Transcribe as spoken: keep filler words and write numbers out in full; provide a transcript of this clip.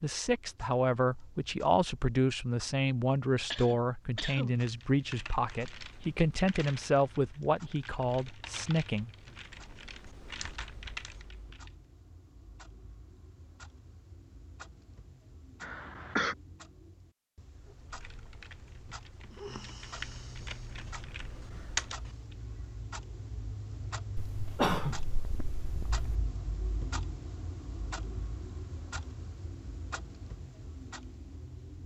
The sixth, however, which he also produced from the same wondrous store contained in his breeches pocket, he contented himself with what he called snicking.